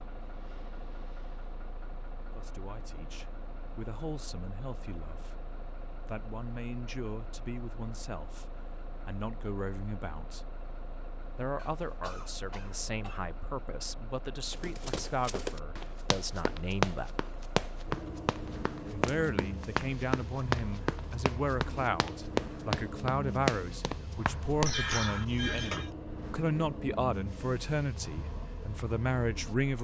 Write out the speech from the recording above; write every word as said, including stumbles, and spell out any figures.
Thus do I teach, with a wholesome and healthy love, that one may endure to be with oneself, and not go roving about. There are other arts serving the same high purpose, but the discreet lexicographer does not name them. Verily, there came down upon him as it were a cloud, like a cloud of arrows, which poureth upon a new enemy. Could I not be ardent for eternity, and for the marriage ring of